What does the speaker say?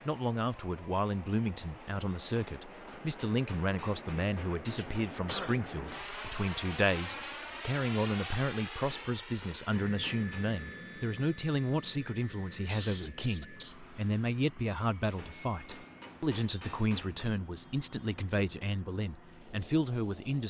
Not long afterward, while in Bloomington, out on the circuit, Mr. Lincoln ran across the man who had disappeared from Springfield between 2 days, carrying on an apparently prosperous business under an assumed name. There is no telling what secret influence he has over the king, and there may yet be a hard battle to fight. Intelligence of the Queen's return was instantly conveyed to Anne Boleyn and filled her with indescribable